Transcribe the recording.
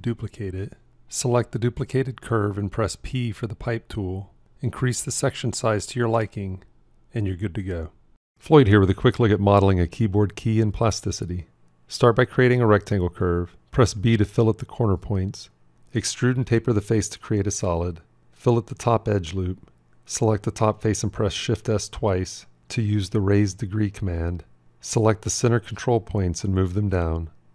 duplicate it. Select the duplicated curve and press P for the pipe tool. Increase the section size to your liking, and you're good to go. Floyd here with a quick look at modeling a keyboard key in plasticity. Start by creating a rectangle curve. Press B to fillet the corner points. Extrude and taper the face to create a solid. Fillet the top edge loop. Select the top face and press Shift S twice to use the raise degree command. Select the center control points and move them down.